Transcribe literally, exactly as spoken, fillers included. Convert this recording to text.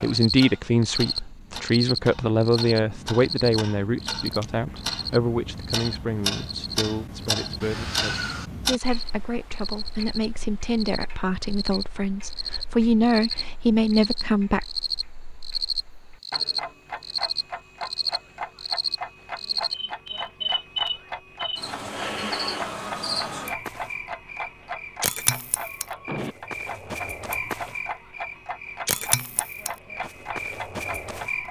It was indeed a clean sweep. The trees were cut to the level of the earth to wait the day when their roots would be got out, over which the coming spring would still spread its verdant coat. He has had a great trouble, and it makes him tender at parting with old friends, for you know he may never come back.